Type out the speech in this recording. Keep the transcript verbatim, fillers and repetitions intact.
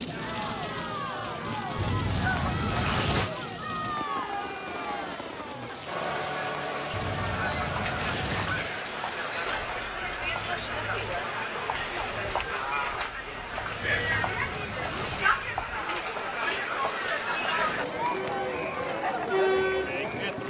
(no speech)